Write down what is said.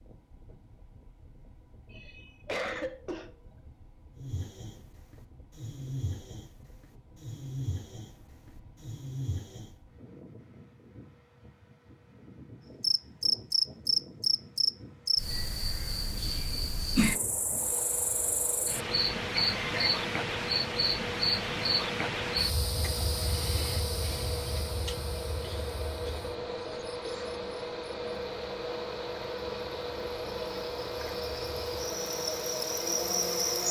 (no speech)